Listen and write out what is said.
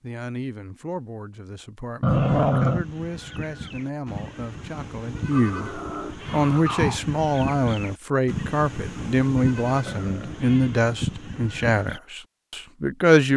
The uneven floorboards of this apartment are covered with scratched enamel of chocolate hue, on which a small island of frayed carpet dimly blossomed in the dust and shadows. Because you